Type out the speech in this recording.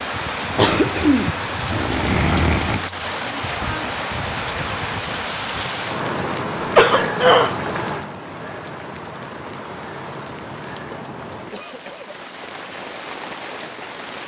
(no speech)